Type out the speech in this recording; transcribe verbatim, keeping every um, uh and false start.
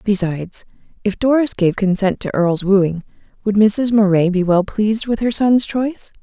Besides, if Doris gave consent to Earl's wooing, would Missus Moray be well pleased with her son's choice?